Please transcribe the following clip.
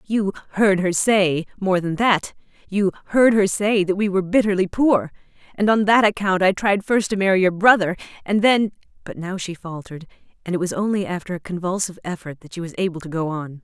You heard her say more than that. You heard her say that we were bitterly poor. And on that account I tried first to marry your brother, and then—" But now she faltered, and it was only after a convulsive effort that she was able to go on.